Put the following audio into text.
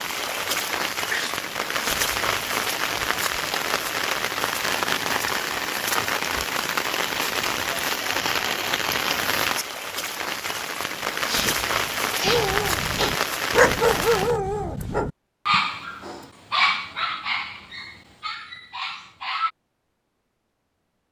(no speech)